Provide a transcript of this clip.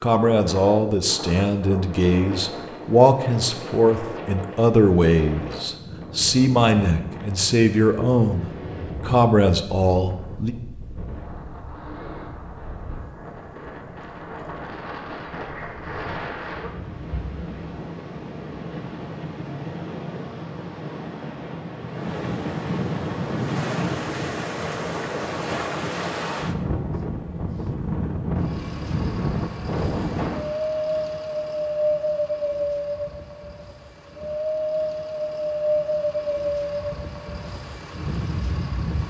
Comrades all that stand and gaze, walk henceforth in other ways. See my neck and save your own. Comrades all,